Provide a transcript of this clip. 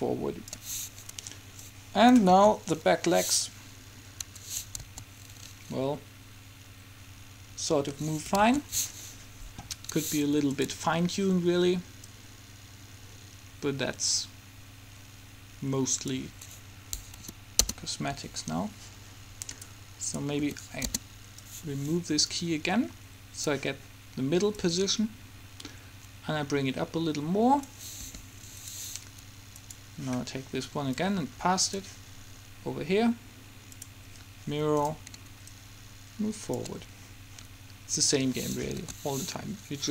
forward. And now the back legs, well, sort of move fine. Could be a little bit fine-tuned really, but that's mostly cosmetics now. So maybe I remove this key again, so I get the middle position, and I bring it up a little more. Now I take this one again and past it over here, mirror, move forward. It's the same game really all the time. You just